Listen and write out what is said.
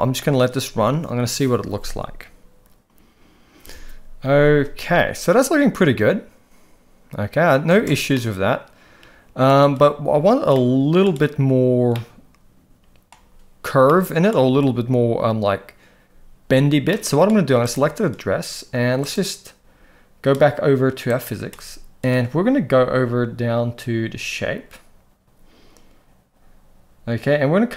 I'm just going to let this run. I'm going to see what it looks like. Okay, so that's looking pretty good. Okay, no issues with that. But I want a little bit more curve in it, or a little bit more like bendy bits. So what I'm going to do, I'm going to select the address, and let's just go back over to our physics, and we're going to go over down to the shape. Okay, and we're going to